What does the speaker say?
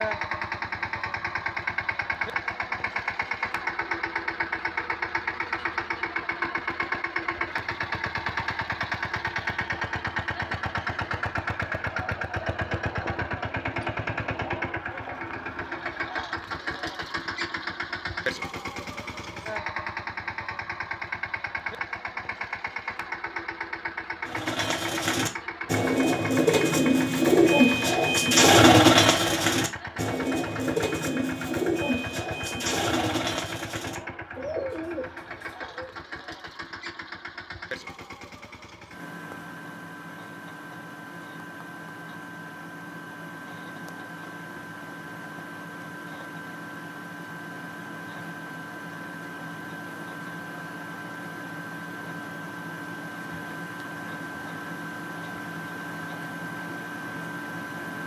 (no speech)